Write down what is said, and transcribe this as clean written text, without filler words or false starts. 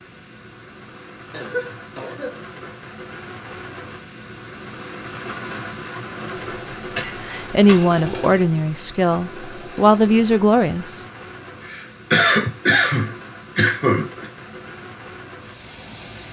Any one of ordinary skill, while the views are glorious.